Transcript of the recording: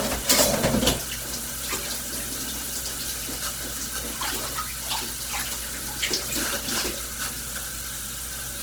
(no speech)